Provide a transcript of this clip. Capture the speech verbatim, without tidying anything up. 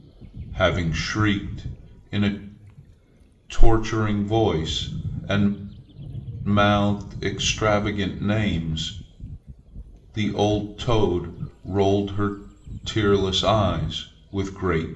having shrieked in a torturing voice and mouthed extravagant names, the old toad rolled her tearless eyes with great